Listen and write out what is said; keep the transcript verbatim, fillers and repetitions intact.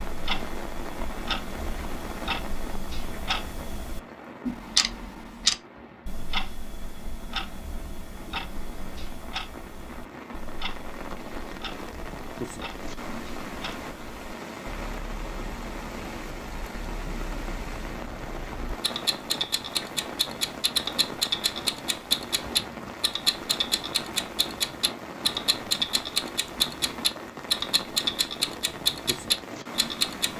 (no speech)